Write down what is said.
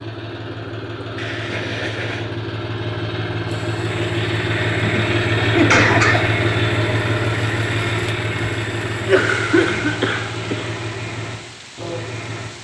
(no speech)